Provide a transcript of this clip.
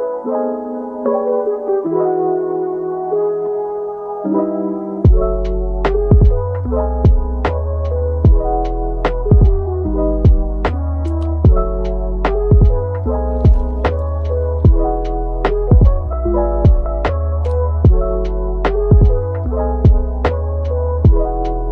(no speech)